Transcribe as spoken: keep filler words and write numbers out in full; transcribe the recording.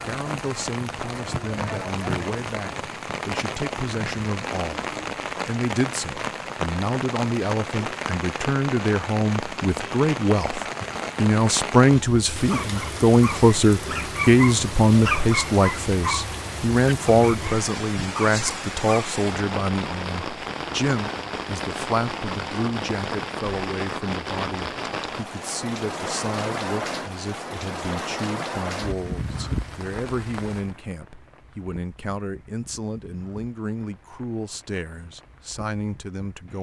Down Saint promised them that on their way back they should take possession of all. And they did so, and mounted on the elephant, and returned to their home with great wealth. He now sprang to his feet, and going closer, gazed upon the paste-like face. He ran forward presently and grasped the tall soldier by the arm. Jim, as the flap of the blue jacket fell away from the body, he could see that the side looked as if it had been chewed by wolves. Wherever he went in camp, he would encounter insolent and lingeringly cruel stares, signing to them to go